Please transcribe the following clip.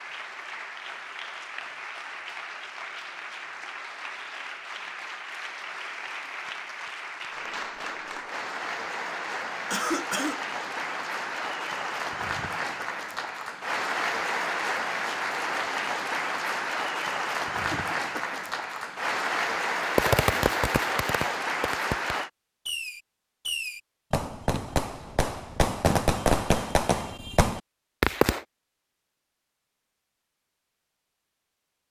(no speech)